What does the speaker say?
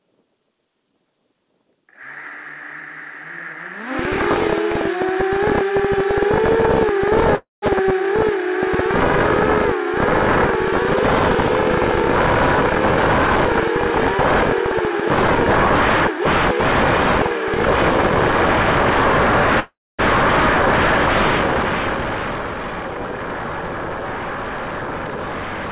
(no speech)